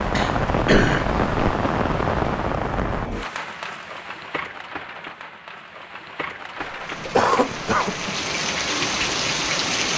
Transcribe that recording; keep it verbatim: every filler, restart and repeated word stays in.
(no speech)